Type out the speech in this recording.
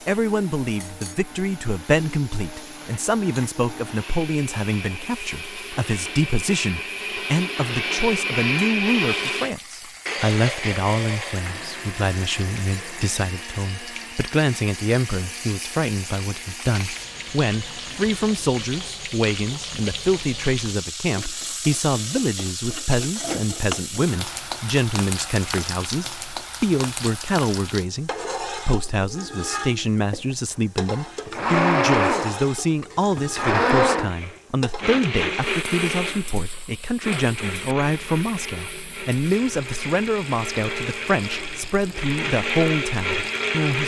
Everyone believed the victory to have been complete, and some even spoke of Napoleon's having been captured, of his deposition, and of the choice of a new ruler for France. "I left it all in flames," replied Michaud in a decided tone. But glancing at the Emperor, he was frightened by what he had done, when, free from soldiers, wagons, and the filthy traces of a camp, he saw villages with peasants and peasant women, gentlemen's country houses, fields where cattle were grazing, post houses with station masters asleep in them. He rejoiced as though seeing all this for the first time. On the third day after Kutuzov's report, a country gentleman arrived from Moscow, and news of the surrender of Moscow to the French spread through the whole town. He